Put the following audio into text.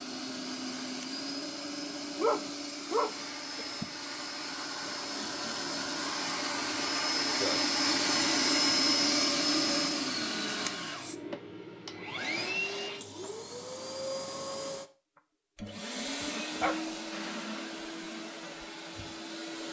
(no speech)